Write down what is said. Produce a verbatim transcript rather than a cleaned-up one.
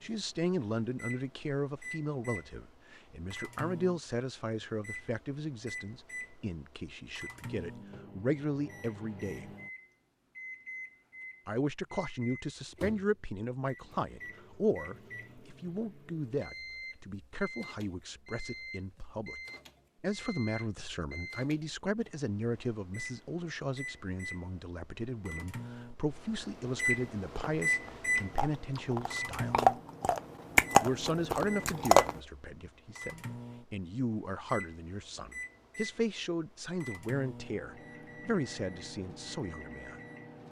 She is staying in London under the care of a female relative, and Mister Armadale satisfies her of the fact of his existence, in case she should forget it, regularly every day. I wish to caution you to suspend your opinion of my client, or, if you won't do that, to be careful how you express it in public. As for the matter of the sermon, I may describe it as a narrative of Missus Oldershaw's experience among dilapidated women, profusely illustrated in the pious and penitential style. Your son is hard enough to deal with, Mister Pedgift, he said, and you are harder than your son. His face showed signs of wear and tear, very sad to see in so young a man.